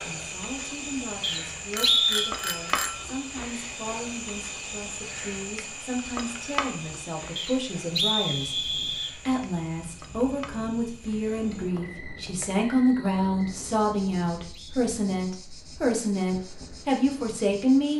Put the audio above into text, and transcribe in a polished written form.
Solitude and darkness broke through the floor, sometimes falling against trunks of trees, sometimes tearing herself with bushes and briars. At last, overcome with fear and grief, she sank on the ground, sobbing out, "Percinet, Percinet, have you forsaken me?"